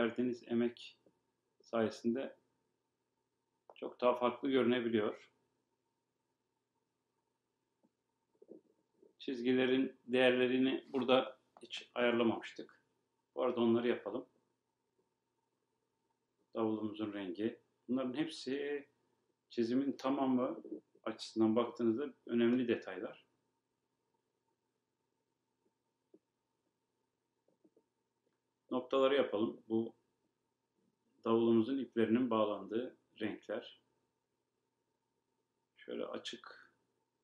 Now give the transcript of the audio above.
verdiğiniz emek sayesinde çok daha farklı görünebiliyor. Çizgilerin değerlerini burada hiç ayarlamamıştık. Bu arada onları yapalım. Davulumuzun rengi. Bunların hepsi çizimin tamamı açısından baktığınızda önemli detaylar. Noktaları yapalım. Bu davulumuzun iplerinin bağlandığı renkler. Şöyle açık